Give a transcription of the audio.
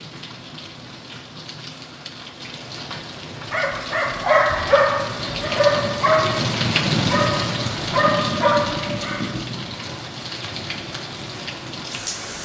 (no speech)